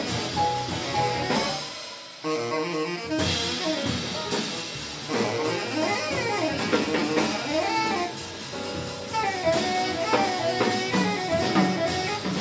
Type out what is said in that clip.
(no speech)